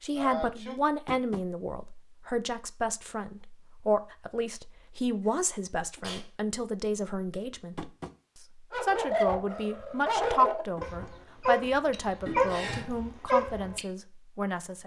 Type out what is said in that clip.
She had but one enemy in the world, her Jack's best friend. Or, at least, he was his best friend until the days of her engagement. Such a girl would be much talked over by the other type of girl to whom confidences were necessary.